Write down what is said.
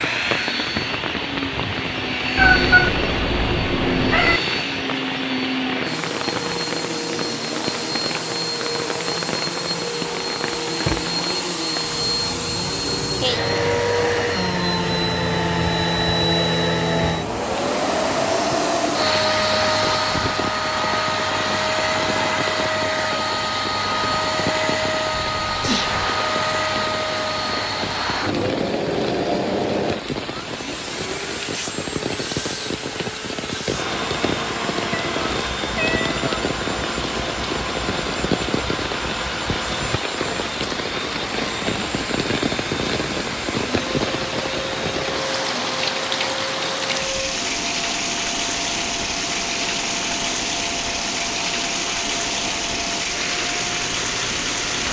Okay.